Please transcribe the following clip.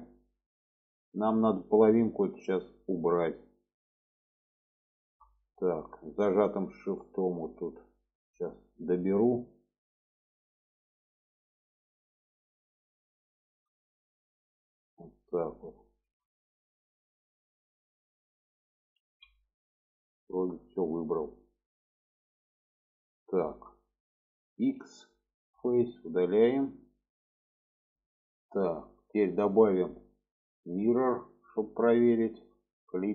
Нам надо половинку это сейчас убрать. Так, зажатым шрифтом вот тут сейчас доберу. Вот так вот. Вроде все выбрал. Так, X-Face удаляем. Так, теперь добавим Mirror, чтобы проверить.